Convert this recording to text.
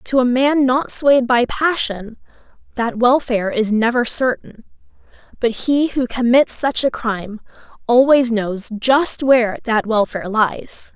To a man not swayed by passion, that welfare is never certain. But he who commits such a crime always knows just where that welfare lies.